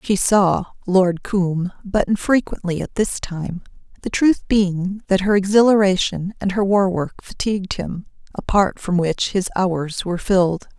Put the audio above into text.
She saw Lord Coombe but infrequently at this time, the truth being that her exhilaration and her war work fatigued him, a part from which his hours were filled.